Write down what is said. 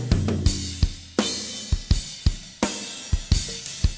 (no speech)